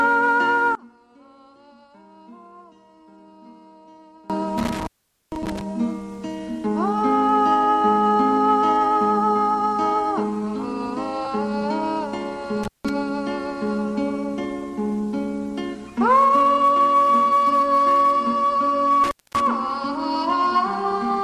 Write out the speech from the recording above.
(no speech)